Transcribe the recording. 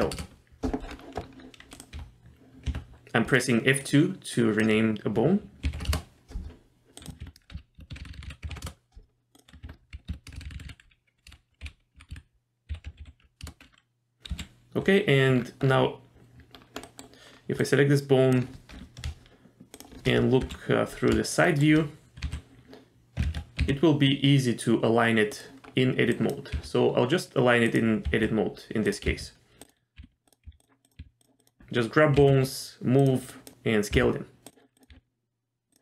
So I'm pressing F2 to rename a bone. Okay, and now if I select this bone and look through the side view, it will be easy to align it in edit mode. So I'll just align it in edit mode in this case. Just grab bones, move, and scale them.